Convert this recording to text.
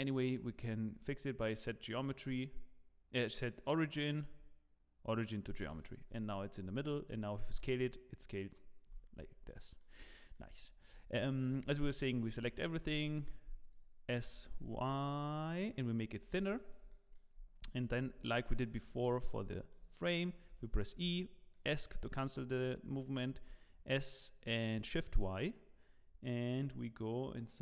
Anyway, we can fix it by set origin to geometry, and now it's in the middle, and now if we scale it, it scales like this. Nice. As we were saying, we select everything, SY, and we make it thinner, and then like we did before for the frame, we press E, S to cancel the movement, S and Shift Y, and we go inside